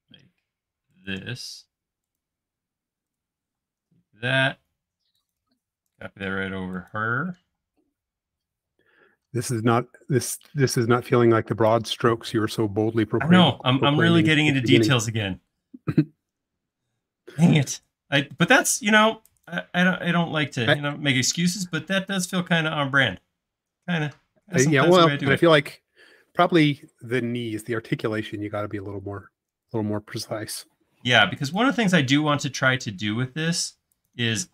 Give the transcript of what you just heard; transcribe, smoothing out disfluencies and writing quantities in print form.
like this. Take that. Copy that right over her. This is not feeling like the broad strokes you were so boldly proclaiming. I know. I'm really getting into details again. Dang it. But that's, you know, I don't like to make excuses, but that does feel kind of on brand. Kind of. Yeah, well, I feel like probably the knees, the articulation, you got to be a little more precise. Yeah, because one of the things I do want to try to do with this is